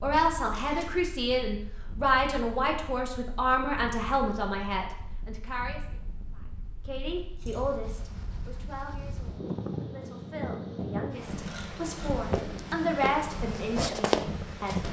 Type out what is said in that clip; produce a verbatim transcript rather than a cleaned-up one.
or else I'll head a crusade and ride on a white horse with armour and a helmet on my head, and carry a Scottish flag. Katie, the oldest, was twelve years old, and little Phil, the youngest, was four, and the rest fit an inch deep, head